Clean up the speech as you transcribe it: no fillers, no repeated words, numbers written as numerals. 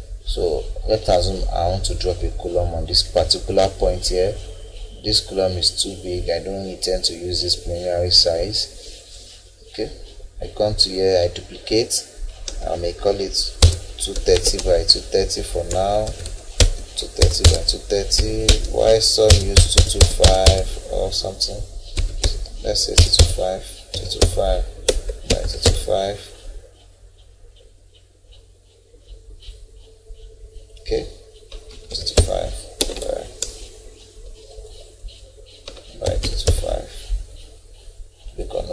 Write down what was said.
So let's assume I want to drop a column on this particular point here. This column is too big, I don't intend to use this preliminary size. Okay, I come to here, I duplicate, I may call it 230 by 230 for now, 230 by 230. Why some use 225 or something? Let's say 225 by 225. Okay, 225 by 225. Click on